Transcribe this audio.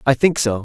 I think so.